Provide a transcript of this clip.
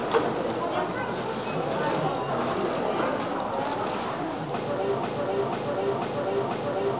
(no speech)